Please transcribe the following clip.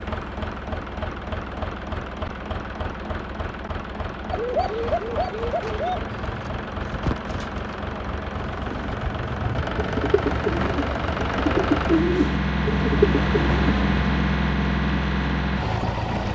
(no speech)